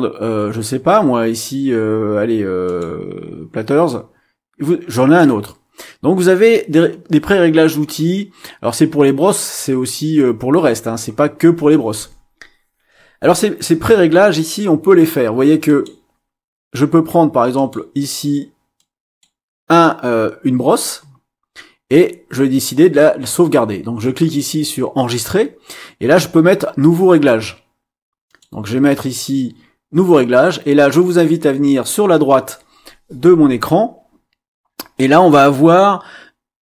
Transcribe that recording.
Je sais pas, moi, ici, Platters, j'en ai un autre. Donc vous avez des pré-réglages d'outils. Alors c'est pour les brosses, c'est aussi pour le reste, hein, c'est pas que pour les brosses. Alors ces pré-réglages ici, on peut les faire. Vous voyez que je peux prendre par exemple ici une brosse et je vais décider de la sauvegarder. Donc je clique ici sur enregistrer et là je peux mettre nouveau réglage. Donc je vais mettre ici nouveau réglage et là je vous invite à venir sur la droite de mon écran et là on va avoir